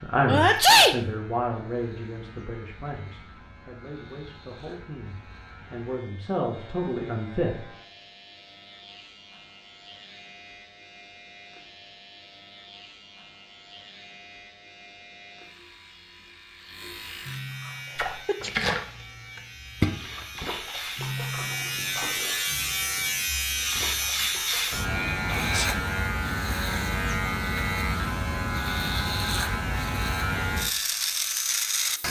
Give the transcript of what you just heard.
Irish, in their wild rage against the British flags, had laid waste the whole team and were themselves totally unfit.